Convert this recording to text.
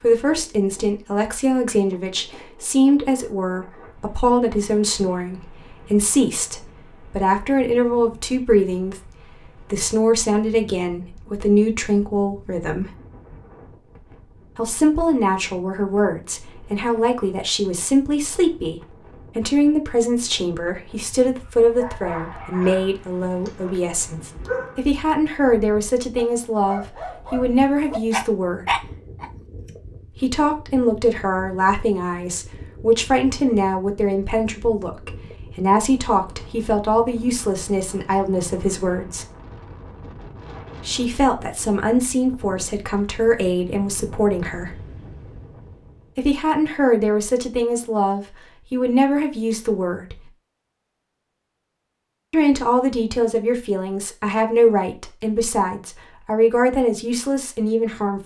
For the first instant, Alexei Alexandrovich seemed, as it were, appalled at his own snoring, and ceased, but after an interval of 2 breathings, the snore sounded again with a new tranquil rhythm. How simple and natural were her words, and how likely that she was simply sleepy! Entering the presence chamber, he stood at the foot of the throne and made a low obeisance. If he hadn't heard there was such a thing as love, he would never have used the word. He talked and looked at her laughing eyes, which frightened him now with their impenetrable look, and as he talked, he felt all the uselessness and idleness of his words. She felt that some unseen force had come to her aid and was supporting her. If he hadn't heard there was such a thing as love, he would never have used the word. To enter into all the details of your feelings, I have no right, and besides, I regard that as useless and even harmful.